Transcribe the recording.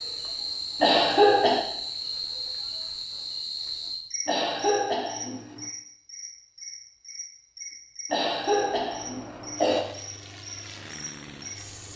(no speech)